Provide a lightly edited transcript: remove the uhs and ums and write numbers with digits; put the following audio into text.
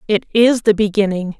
It is the beginning